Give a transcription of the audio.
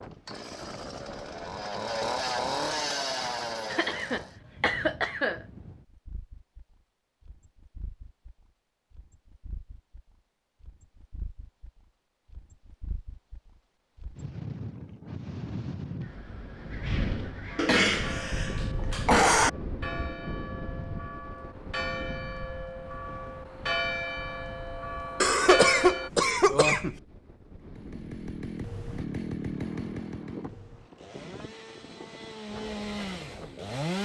(no speech)